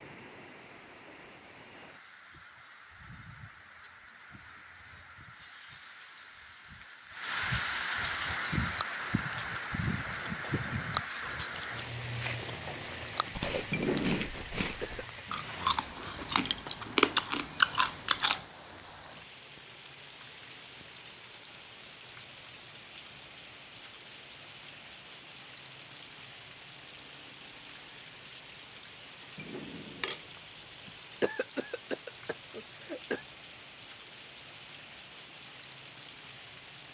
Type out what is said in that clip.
(no speech)